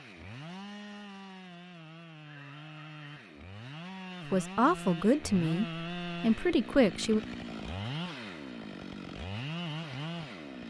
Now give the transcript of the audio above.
Was awful good to me, and pretty quick she